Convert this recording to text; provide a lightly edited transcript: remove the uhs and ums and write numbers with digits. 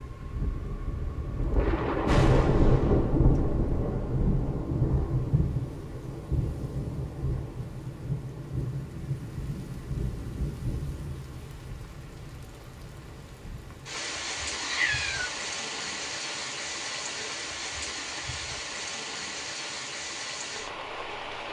(no speech)